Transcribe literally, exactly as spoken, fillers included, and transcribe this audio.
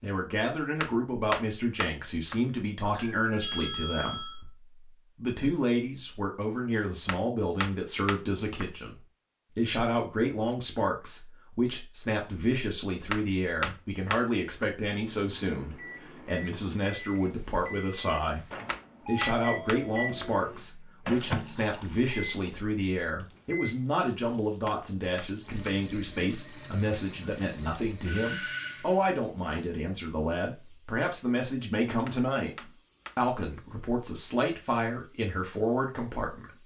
They were gathered in a group about Mister Jenks, who seemed to be talking earnestly to them. The two ladies were over near the small building that served as a kitchen. It shot out great long sparks, which snapped viciously through the air. "We can hardly expect any so soon," and Missus Nestor would depart with a sigh. It shot out great long sparks, which snapped viciously through the air. It was not a jumble of dots and dashes conveying through space a message that meant nothing to him. "Oh, I don't mind it," answered the lad. "Perhaps the message may come tonight." Alcon reports a slight fire in her forward compartment.